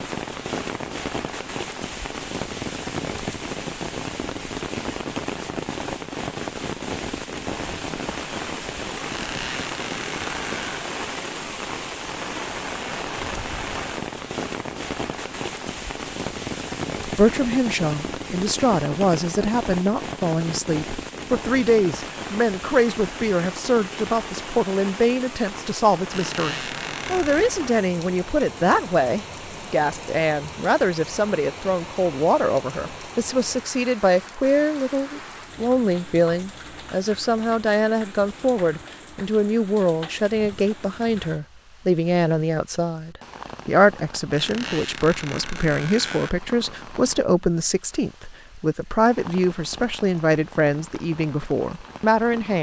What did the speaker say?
Bertram Henshaw, in Estrada, was, as it happened, not falling asleep. For 3 days, men crazed with fear have surged about this portal in vain attempts to solve its mystery. "Oh, there isn't any, when you put it that way," gasped Anne, rather as if somebody had thrown cold water over her. This was succeeded by a queer little lonely feeling, as if somehow Diana had gone forward into a new world, shutting a gate behind her, leaving Anne on the outside. The art exhibition, for which Bertram was preparing his 4 pictures, was to open the 16th, with a private view for specially invited friends the evening before. Matter in hand.